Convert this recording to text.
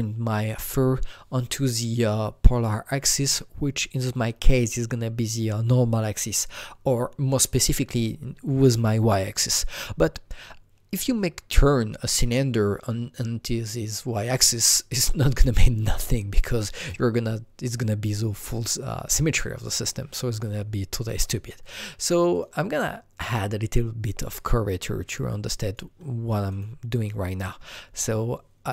my fur onto the polar axis, which in my case is gonna be the normal axis, or more specifically with my y-axis. But if you make turn a cylinder onto this y-axis, it's not gonna mean nothing, because it's gonna be the full symmetry of the system, so it's gonna be totally stupid. So I'm gonna add a little bit of curvature to understand what I'm doing right now. So